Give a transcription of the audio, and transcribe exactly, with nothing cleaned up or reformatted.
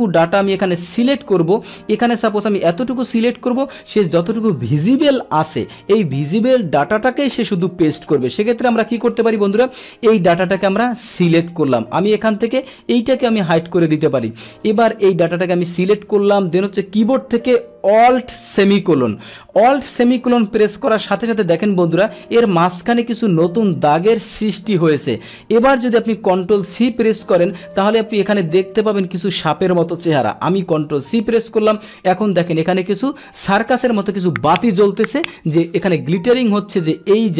Data আমি এখানে select করব। এখানে সাপোজ আমি এতটুকু সিলেক্ট করব, সে যতটুকু ভিজিবল আসে এই ভিজিবল ডাটাটাকে সে শুধু পেস্ট করবে। সেক্ষেত্রে আমরা কি করতে পারি বন্ধুরা, এই ডাটাটাকে আমরা সিলেক্ট করলাম, আমি এখান থেকে এইটাকে আমি হাইড করে দিতে পারি। এবার এই ডাটাটাকে আমি সিলেক্ট করলাম, দেন হচ্ছে কিবোর্ড থেকে alt semicolon alt semicolon press করার সাথে সাথে দেখেন বন্ধুরা এর মাঝখানে কিছু নতুন দাগের সৃষ্টি হয়েছে। এবার যদি আপনি কন্ট্রোল সি প্রেস করেন তাহলে আপনি এখানে দেখতে পাবেন কিছু সাপের মতো চেহারা। আমি কন্ট্রোল সি প্রেস করলাম, এখন দেখেন এখানে কিছু সার্কাসের মতো কিছু বাতি জ্বলতেছে, যে এখানে গ্লিটারিং হচ্ছে যে এই